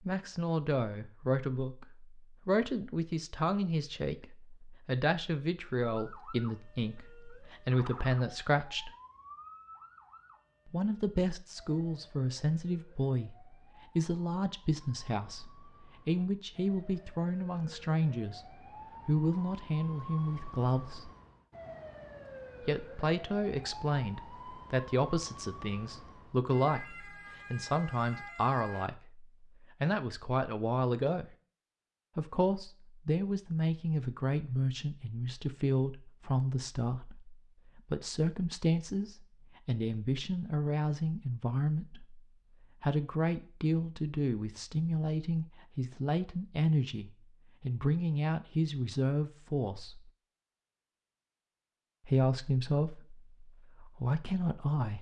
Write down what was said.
Max Nordau wrote a book. Wrote it with his tongue in his cheek, a dash of vitriol in the ink, and with a pen that scratched. One of the best schools for a sensitive boy is a large business house, in which he will be thrown among strangers who will not handle him with gloves. Yet Plato explained that the opposites of things look alike, and sometimes are alike, and that was quite a while ago. Of course, there was the making of a great merchant in Mr. Field from the start, but circumstances and ambition-arousing environment had a great deal to do with stimulating his latent energy and bringing out his reserve force. He asked himself, "Why cannot I